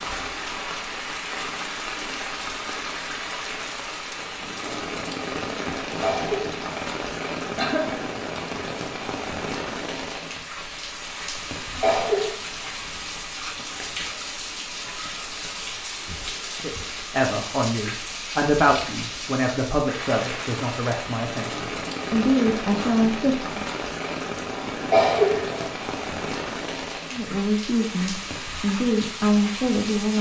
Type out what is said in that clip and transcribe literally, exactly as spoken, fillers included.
Ever on you, and about you, whenever the public service does not arrest my attention. Indeed, I shall insist. It will refuse me. Indeed, I am sure that he will not.